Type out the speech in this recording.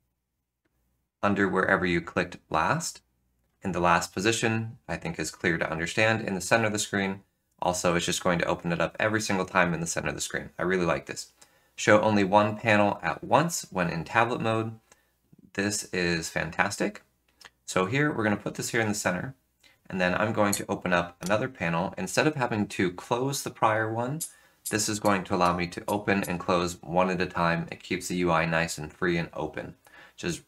under wherever you clicked last. In the last position, I think is clear to understand. In the center of the screen, also it's just going to open it up every single time in the center of the screen. I really like this. Show only one panel at once when in tablet mode. This is fantastic. So here, we're going to put this here in the center, and then I'm going to open up another panel. Instead of having to close the prior one, this is going to allow me to open and close one at a time. It keeps the UI nice and free and open, which is